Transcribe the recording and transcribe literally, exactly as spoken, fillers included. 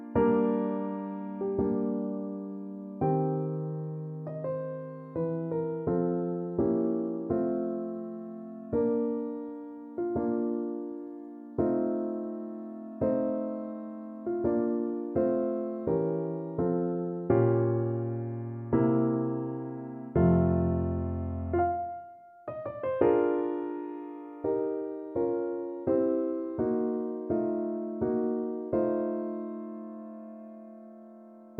(no speech)